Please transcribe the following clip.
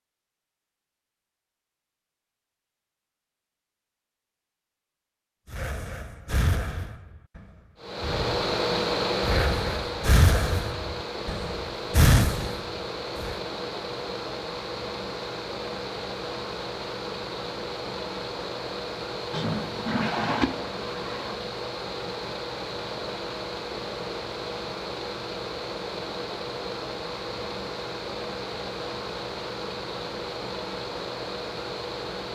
(no speech)